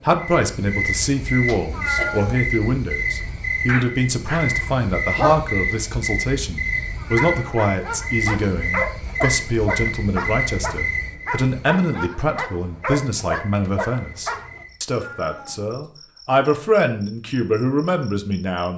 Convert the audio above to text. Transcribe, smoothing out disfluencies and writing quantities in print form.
Had Bryce been able to see through walls or hear through windows, he would have been surprised to find that the Harker of this consultation was not the quiet, easygoing, gossipy old gentleman of Wrychester, but an eminently practical and businesslike man of affairs. "Stuff that, sir. I've a friend in Cuba who remembers me now